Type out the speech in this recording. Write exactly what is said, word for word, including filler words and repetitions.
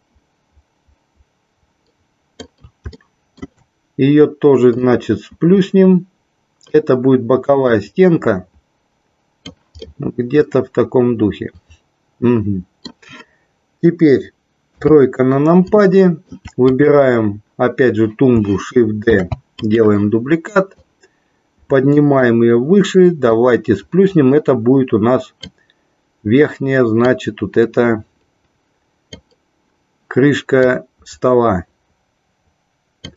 Ее тоже, значит, сплюснем. Это будет боковая стенка. Где-то в таком духе. Угу. Теперь тройка на нампаде. Выбираем опять же тумбу Shift-D. Делаем дубликат. Поднимаем ее выше. Давайте сплюснем. Это будет у нас верхняя, значит, вот это крышка стола.